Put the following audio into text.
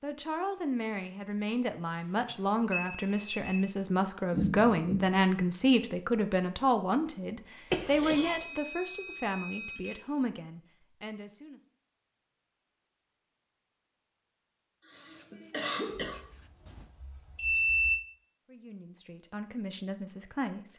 Though Charles and Mary had remained at Lyme much longer after Mr. and Mrs. Musgrove's going than Anne conceived they could have been at all wanted, they were yet the first of the family to be at home again, and as soon as... for Union Street on commission of Mrs. Clays.